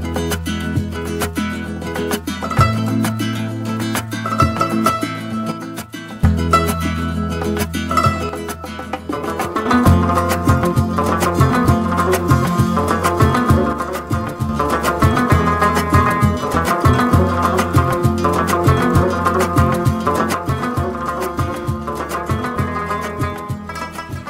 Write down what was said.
(no speech)